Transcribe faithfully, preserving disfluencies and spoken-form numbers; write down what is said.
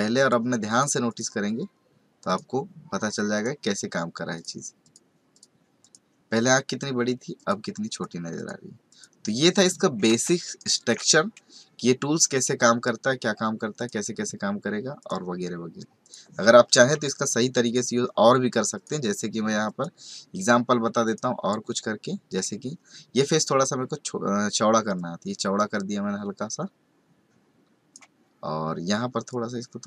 पहले और अपने ध्यान से नोटिस करेंगे तो आपको पता चल जाएगा कैसे काम कर रहा है चीज़। पहले आँख कितनी बड़ी थी, अब कितनी छोटी नज़र आ रही है। तो ये था इसका बेसिक स्ट्रक्चर कि ये टूल्स कैसे काम करता है, क्या काम करता है, कैसे कैसे काम करेगा और वगैरह वगैरह। अगर आप चाहें तो इसका सही तरीके से यूज़ और भी कर सकते हैं, जैसे कि मैं यहाँ पर एग्जांपल बता देता हूँ और कुछ करके। जैसे कि ये फेस थोड़ा सा मेरे को चौड़ा करना है, तो ये चौड़ा कर दिया मैंने हल्का सा, और यहाँ पर थोड़ा सा इसको